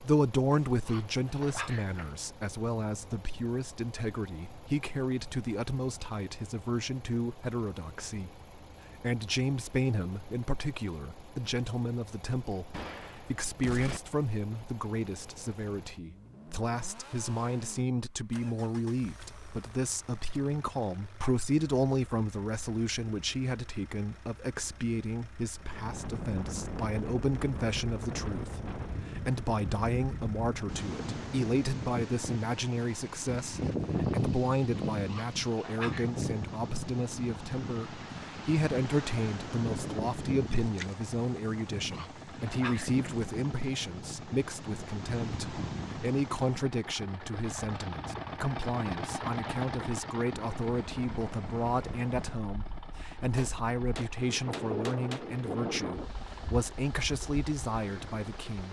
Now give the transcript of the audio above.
Though adorned with the gentlest manners, as well as the purest integrity, he carried to the utmost height his aversion to heterodoxy. And James Bainham, in particular, the gentleman of the Temple, experienced from him the greatest severity. At last his mind seemed to be more relieved, but this appearing calm proceeded only from the resolution which he had taken of expiating his past offense by an open confession of the truth, and by dying a martyr to it, elated by this imaginary success, and blinded by a natural arrogance and obstinacy of temper. He had entertained the most lofty opinion of his own erudition, and he received with impatience, mixed with contempt, any contradiction to his sentiment. Compliance, on account of his great authority both abroad and at home, and his high reputation for learning and virtue, was anxiously desired by the king.